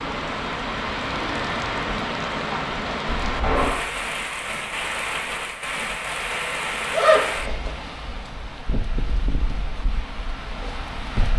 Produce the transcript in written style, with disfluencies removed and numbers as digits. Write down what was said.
(no speech)